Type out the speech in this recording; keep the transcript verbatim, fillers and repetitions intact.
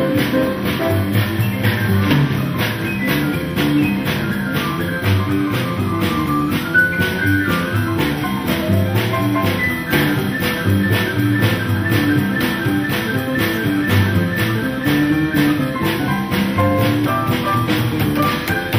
(no speech)